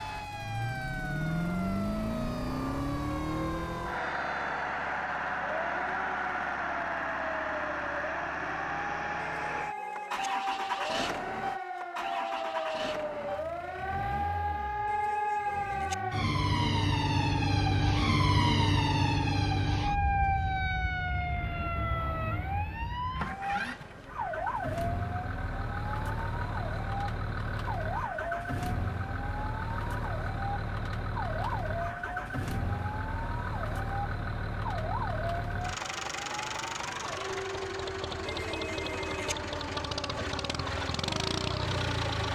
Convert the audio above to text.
(no speech)